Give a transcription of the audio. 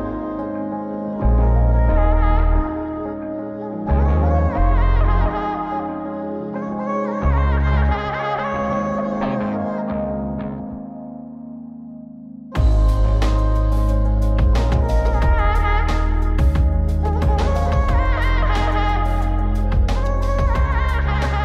(no speech)